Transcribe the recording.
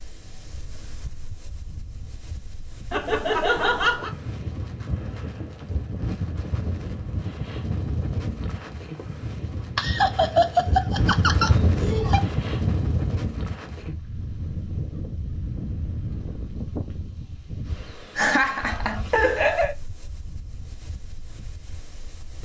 (no speech)